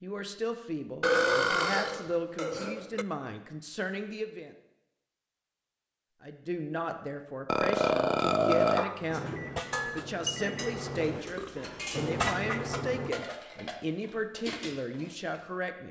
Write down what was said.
You are still feeble, perhaps a little confused in mind concerning the event. I do not, therefore, press you to give an account, but shall simply state your offense, and if I am mistaken in any particular, you shall correct me.